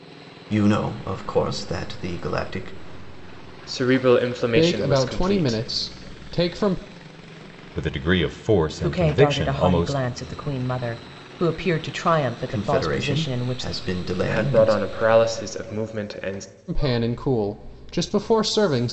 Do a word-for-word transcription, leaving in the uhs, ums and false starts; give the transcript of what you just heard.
You know, of course, that the galactic cerebral inflammation Take about was twenty minutes. Take from... With a degree of force and Bouquet conviction, darted a haughty almost... glance at the Queen Mother, who appeared to triumph at the false position in which has been delayed. Had brought on a paralysis of movement and... Pan and cool. Just before serving...